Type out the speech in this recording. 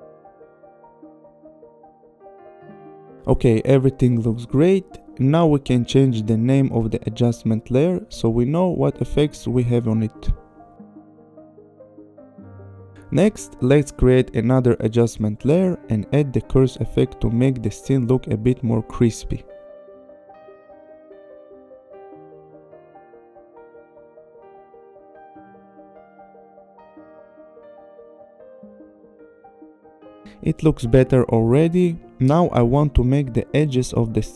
Okay, everything looks great. Now we can change the name of the adjustment layer so we know what effects we have on it. Next, let's create another adjustment layer and add the curse effect to make the scene look a bit more crispy. It looks better already. Now I want to make the edges of the